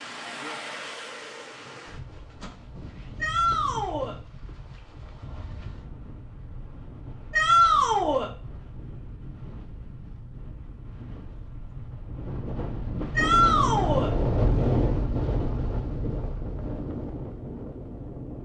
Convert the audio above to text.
No! No!